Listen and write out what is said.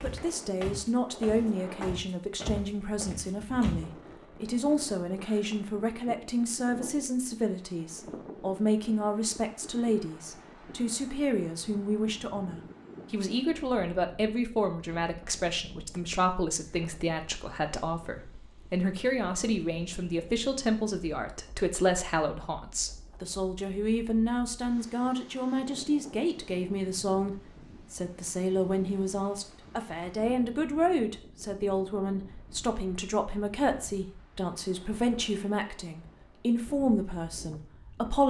But this day is not the only occasion of exchanging presents in a family. It is also an occasion for recollecting services and civilities, of making our respects to ladies, to superiors whom we wish to honour. He was eager to learn about every form of dramatic expression which the metropolis of things theatrical had to offer, and her curiosity ranged from the official temples of the art to its less hallowed haunts. "The soldier who even now stands guard at your Majesty's gate gave me the song," said the sailor when he was asked. "A fair day and a good road," said the old woman, stopping to drop him a curtsy. Dances prevent you from acting. Inform the person. Apologize.